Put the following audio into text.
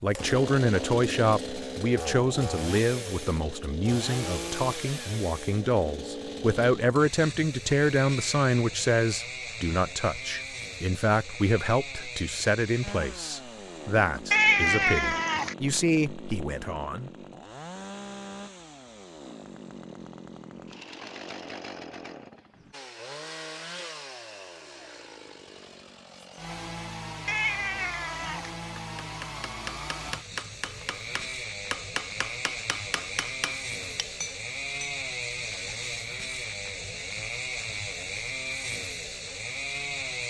Like children in a toy shop, we have chosen to live with the most amusing of talking and walking dolls, without ever attempting to tear down the sign which says, "Do not touch." In fact, we have helped to set it in place. That is a pity. "You see," he went on,